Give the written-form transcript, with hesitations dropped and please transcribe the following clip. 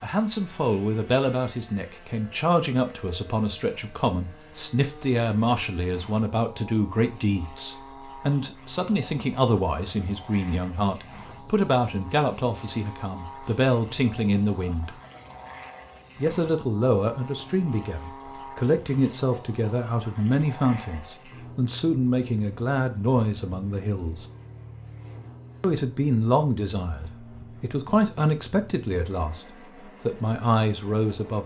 A handsome foal with a bell about his neck came charging up to us upon a stretch of common, sniffed the air martially as one about to do great deeds, and, suddenly thinking otherwise in his green young heart, put about and galloped off as he had come, the bell tinkling in the wind. Yet a little lower and a stream began, collecting itself together out of many fountains, and soon making a glad noise among the hills. Though it had been long desired, it was quite unexpectedly at last that my eyes rose above